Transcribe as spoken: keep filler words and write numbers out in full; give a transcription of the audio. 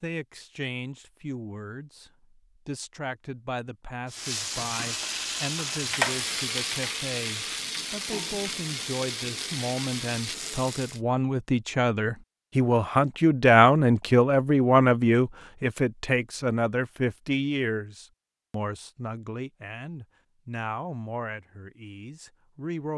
They exchanged few words, distracted by the passers-by and the visitors to the cafe, but they both enjoyed this moment and felt at one with each other. He will hunt you down and kill every one of you if it takes another fifty years. More snugly and, now more at her ease, rewrote